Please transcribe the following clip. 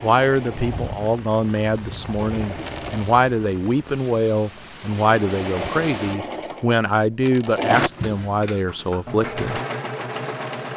Why are the people all gone mad this morning? And why do they weep and wail? And why do they go crazy? When I do but ask them why they are so afflicted.